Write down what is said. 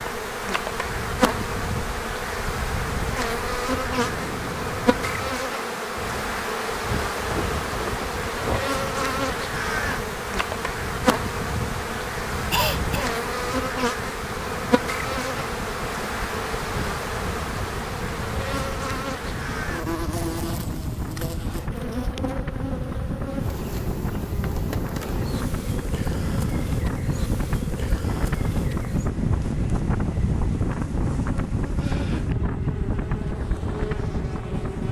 (no speech)